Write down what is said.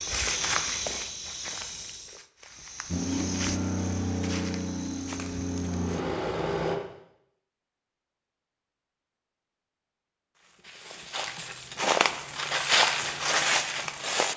(no speech)